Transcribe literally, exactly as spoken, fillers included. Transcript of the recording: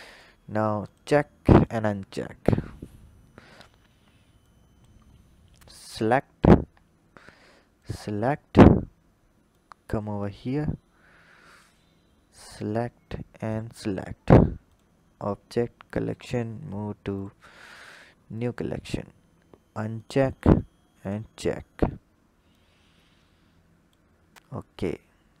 Now check and uncheck. Select, select, come over here, select and select. Object collection, move to new collection. Uncheck and check. Okay,